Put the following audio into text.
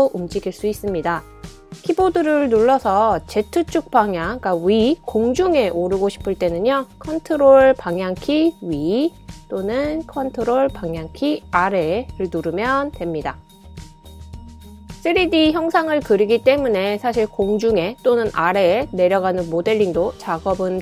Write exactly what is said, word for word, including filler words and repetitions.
움직일 수 있습니다. 키보드를 눌러서 Z축 방향, 그러니까 위, 공중에 오르고 싶을 때는요, 컨트롤 방향키 위 또는 컨트롤 방향키 아래를 누르면 됩니다. 쓰리디 형상을 그리기 때문에 사실 공중에 또는 아래에 내려가는 모델링도 작업은